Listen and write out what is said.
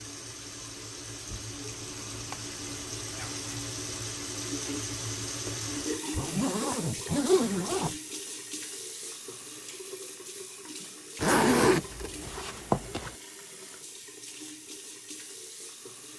(no speech)